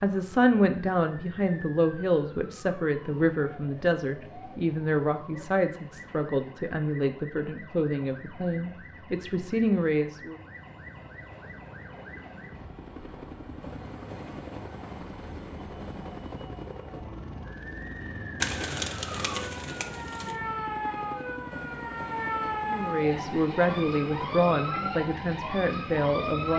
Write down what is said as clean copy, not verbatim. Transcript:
As the sun went down behind the low hills which separate the river from the desert even their rocky sides had struggled to emulate the verdant clothing of the plain its receding rays were gradually withdrawn like a transparent veil of light.